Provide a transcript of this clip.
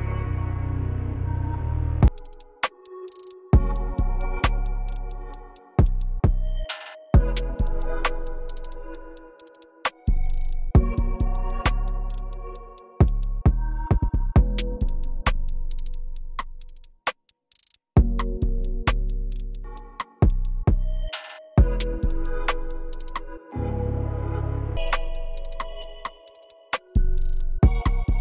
(no speech)